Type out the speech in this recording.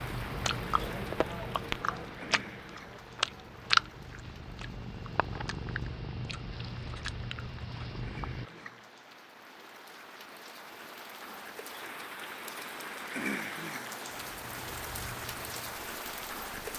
(no speech)